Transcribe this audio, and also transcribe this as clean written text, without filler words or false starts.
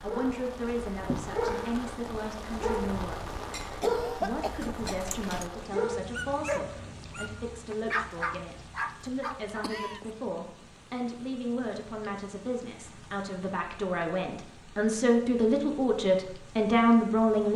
I wonder if there is another such in any civilized country in the world. What could have possessed your mother to tell her such a falsehood? And fixed a look fork in it, to look as I had looked before, and leaving word upon matters of business, out of the back door I went, and so through the little orchard, and down the brawling